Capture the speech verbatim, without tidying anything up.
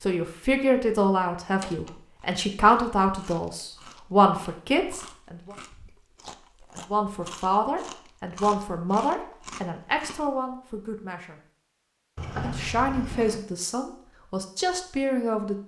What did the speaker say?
So you figured it all out, have you? And she counted out the dolls. One for kid, and one, and one for father, and one for mother, and an extra one for good measure. And the shining face of the sun was just peering over the